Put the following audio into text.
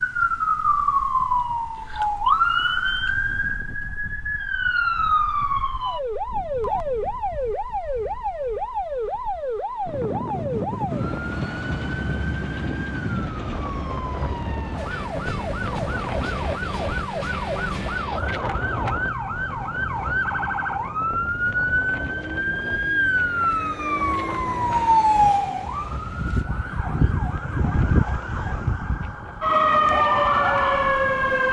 (no speech)